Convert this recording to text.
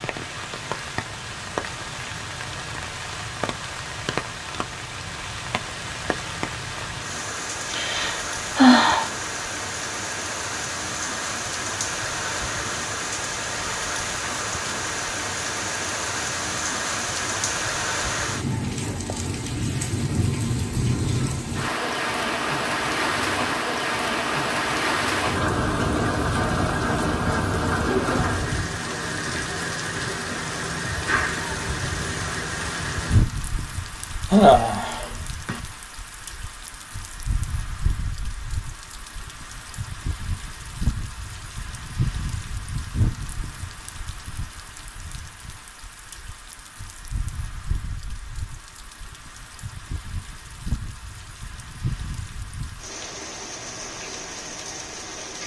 (no speech)